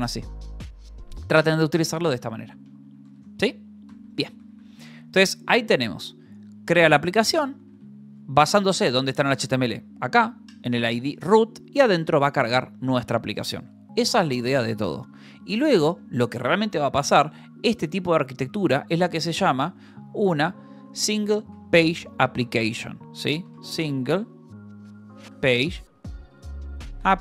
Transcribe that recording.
así. Traten de utilizarlo de esta manera. ¿Sí? Bien. Entonces, ahí tenemos. Crea la aplicación basándose dónde está en el HTML. Acá, en el ID root, y adentro va a cargar nuestra aplicación. Esa es la idea de todo. Y luego, lo que realmente va a pasar, este tipo de arquitectura es la que se llama una Single Page Application. ¿Sí? Single Page